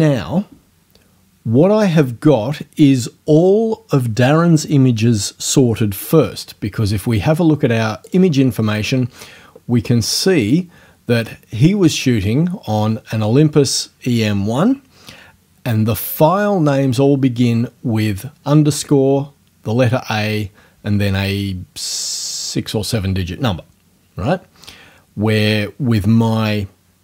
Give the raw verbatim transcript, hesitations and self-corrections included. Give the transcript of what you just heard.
Now, what I have got is all of Darren's images sorted first, because if we have a look at our image information, we can see that he was shooting on an Olympus E M one, and the file names all begin with underscore, the letter A, and then a six or seven digit number, right? Where with my